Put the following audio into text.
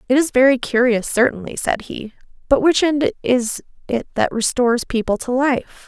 "It is very curious, certainly," said he. "But which end is it that restores people to life?"